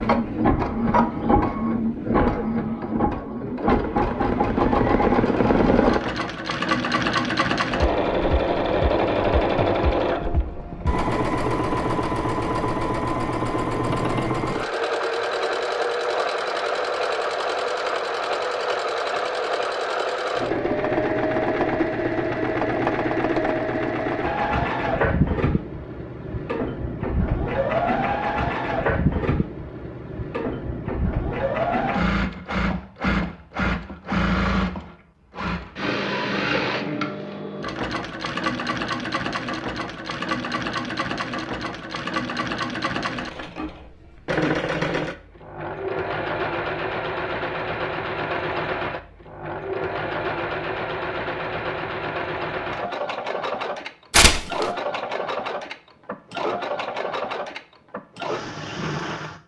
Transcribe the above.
(no speech)